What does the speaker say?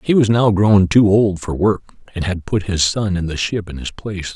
He was now grown too old for work and had put his son in the ship in his place.